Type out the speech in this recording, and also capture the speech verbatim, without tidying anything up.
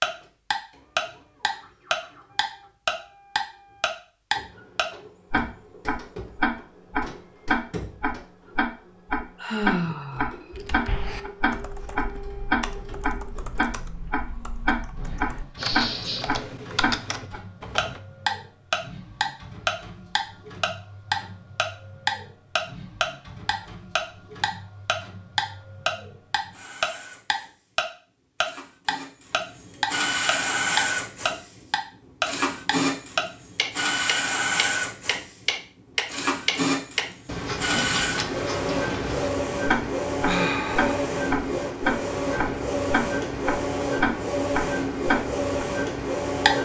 (no speech)